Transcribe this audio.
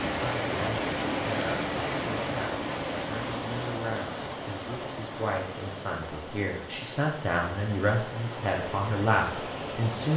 Turning around, his look was white and sunken. Here she sat down, and he rested his head upon her lap, and soon